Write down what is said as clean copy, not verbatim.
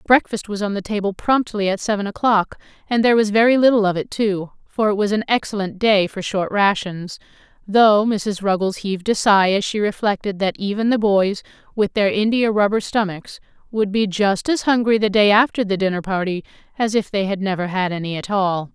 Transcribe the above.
Breakfast was on the table promptly at 7 o'clock, and there was very little of it, too, for it was an excellent day for short rations, though Mrs. Ruggles heaved a sigh as she reflected that even the boys, with their india-rubber stomachs, would be just as hungry the day after the dinner party as if they had never had any at all.